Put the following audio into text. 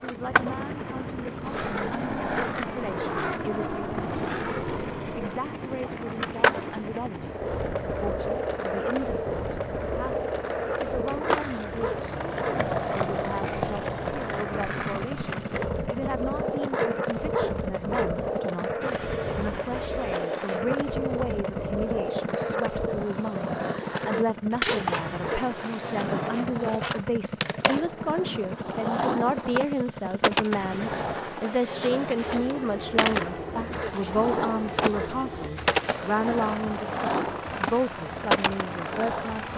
He was like a man counting the cost of unnecessary speculation, irritated with himself, exasperated with himself and with others, fortunate for the indifferent, happy if the wrong had moved so far that he would have had himself to fear over that spoliation if it had not been for his conviction that men do not think. In a fresh way a raging wave of humiliation swept through his mind, and left nothing there but a personal sense of undeserved abasement. He was conscious that he could not bear himself as a man if the strain continued much longer, but, with both arms full of parcels, ran along in distress, bolted suddenly into a third-class